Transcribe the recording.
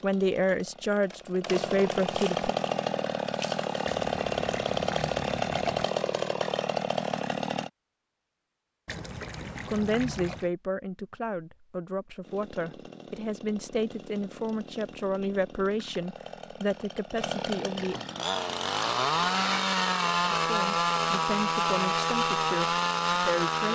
when the air is charged with this vapor to the condense this vapor into cloud or drops of water. It has been stated in a former chapter on evaporation that the capacity of the form depends upon its temperature. There is